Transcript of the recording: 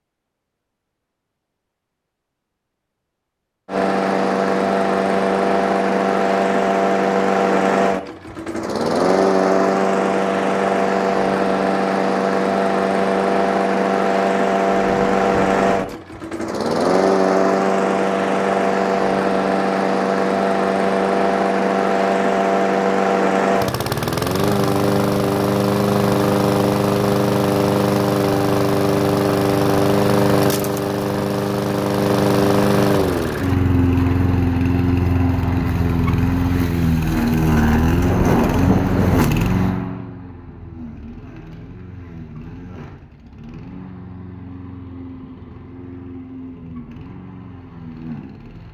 (no speech)